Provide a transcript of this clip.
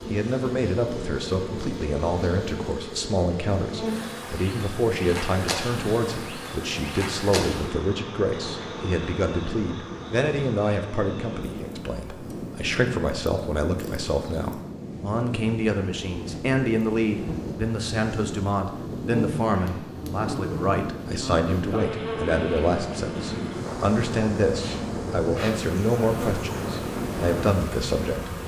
He had never made it up with her so completely in all their intercourse of small encounters, but even before she had time to turn towards him, which she did slowly with a rigid grace, he had begun to plead. "Vanity and I have parted company," he explained. "I shrink from myself when I look at myself now." On came the other machines, Andy in the lead, then the Santos Dumont, then the Farman, lastly the Wright. I signed him to wait, and added a last sentence. "Understand this, I will answer no more questions. I have done with this subject."